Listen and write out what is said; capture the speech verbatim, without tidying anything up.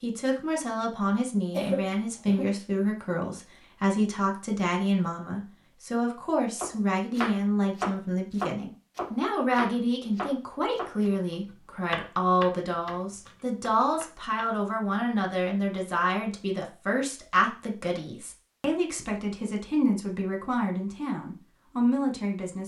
He took Marcella upon his knee and ran his fingers through her curls as he talked to Daddy and Mama. So, of course, Raggedy Ann liked him from the beginning. "Now Raggedy can think quite clearly," cried all the dolls. The dolls piled over one another in their desire to be the first at the goodies. Haley expected his attendance would be required in town on military business